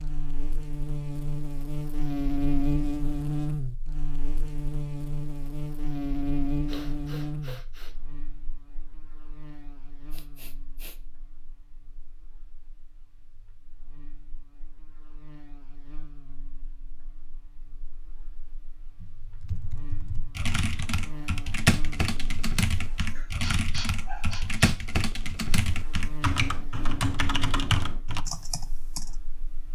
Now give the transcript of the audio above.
(no speech)